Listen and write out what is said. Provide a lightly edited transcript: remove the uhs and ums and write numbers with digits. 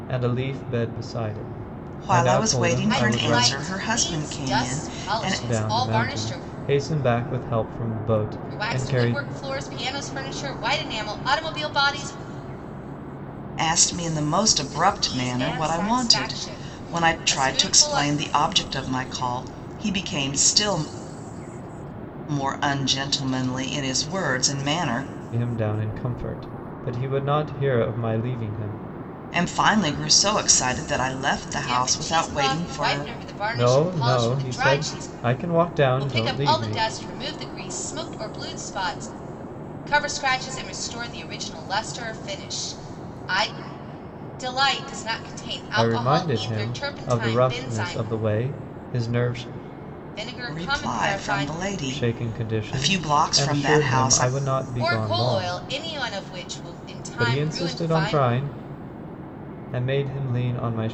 and a leaf bed beside it. While I was waiting for an answer, her husband came in and down the mountain, hastened back with help from the boat, and carried woodwork, floors, pianos, furniture, white enamel, automobile bodies. Asked me in the most abrupt manner what I wanted. When I tried to explain the object of my call, he became still more ungentlemanly in his words and manner. Him down in comfort, but he would not hear of my leaving him. And finally grew so excited that I left the house without waiting for her. No, he said, I can walk down, don't leave me. We'll pick up all the dust, remove the grease, smoked or blued spots, cover scratches, and restore the original luster or finish. Delight does not contain alcohol, I reminded him of the roughness of the way, his nerves reply from the lady, shaking condition, a few blocks from that house, I would not be gone long. Oil, any one of which will in time but he insisted on trying, and made him lean on my